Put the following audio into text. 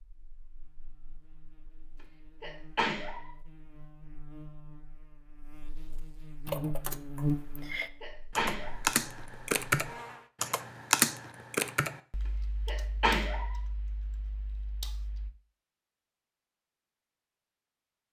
(no speech)